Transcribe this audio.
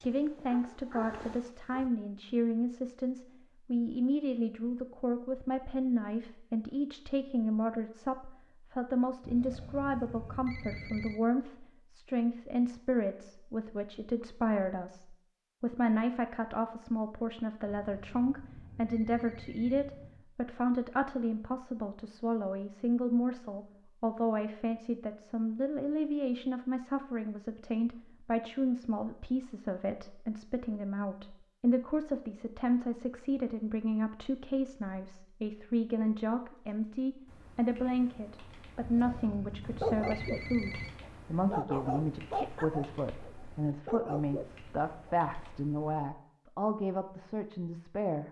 Giving thanks to God for this timely and cheering assistance, we immediately drew the cork with my penknife, and each, taking a moderate sup, felt the most indescribable comfort from the warmth, strength, and spirits with which it inspired us. With my knife I cut off a small portion of the leather trunk, and endeavored to eat it, but found it utterly impossible to swallow a single morsel, although I fancied that some little alleviation of my suffering was obtained by chewing small pieces of it and spitting them out. In the course of these attempts I succeeded in bringing up 2 case knives, a 3-gallon jug empty, and a blanket, but nothing which could serve us for food. The monkey gave the image a kick with his foot, and his foot remained stuck fast in the wax. All gave up the search in despair.